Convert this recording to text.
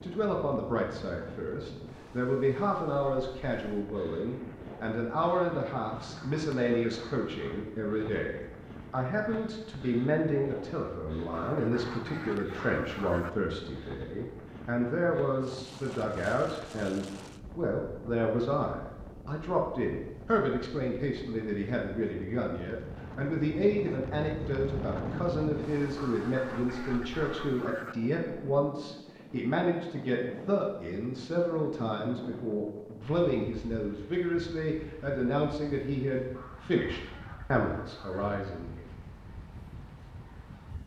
To dwell upon the bright side first, there will be half an hour's casual bowling and an hour and a half's miscellaneous coaching every day. I happened to be mending a telephone line in this particular trench one thirsty day, and there was the dugout, and, well, there was I. I dropped in. Herbert explained hastily that he hadn't really begun yet, and with the aid of an anecdote about a cousin of his who had met Winston Churchill at Dieppe once, he managed to get the in several times before blowing his nose vigorously and announcing that he had finished Hamlet's Horizon.